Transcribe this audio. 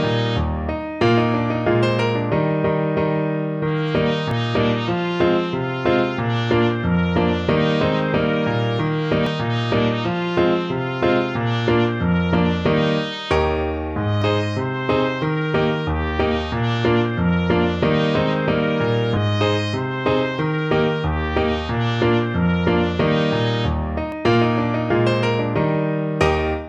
(no speech)